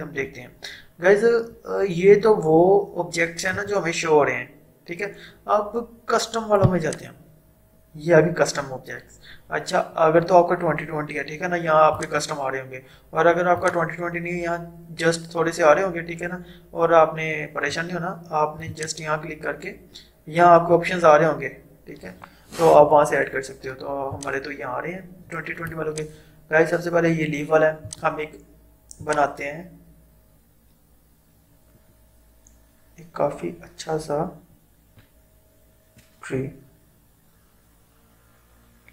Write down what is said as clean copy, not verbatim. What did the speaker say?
हम देखते हैं गाइस, ये तो वो ऑब्जेक्ट्स है ना जो हमें शो हो रहे हैं, ठीक है। अब कस्टम वालों में जाते हैं, ये अभी कस्टम ऑब्जेक्ट्स। अच्छा, अगर तो आपका 2020 है, ठीक है ना, यहाँ आपके कस्टम आ रहे होंगे, और अगर आपका 2020 नहीं है, यहाँ जस्ट थोड़े से आ रहे होंगे, ठीक है ना, और आपने परेशान नहीं होना, आपने जस्ट यहाँ क्लिक करके यहाँ आपको ऑप्शंस आ रहे होंगे, ठीक है, तो आप वहाँ से ऐड कर सकते हो। तो हमारे तो यहाँ आ रहे हैं 2020 वालों के। गाइस सबसे पहले ये लीव वाला है, हम एक बनाते हैं, एक काफ़ी अच्छा सा ट्री।